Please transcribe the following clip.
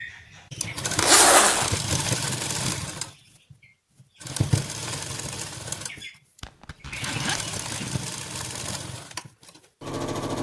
(no speech)